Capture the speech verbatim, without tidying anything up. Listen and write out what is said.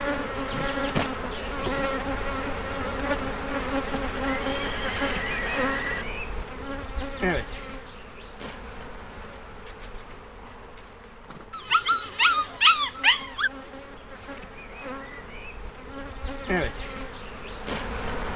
Evet. Evet.